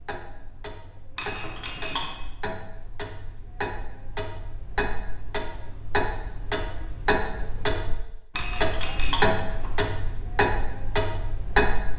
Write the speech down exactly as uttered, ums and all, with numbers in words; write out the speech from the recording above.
(no speech)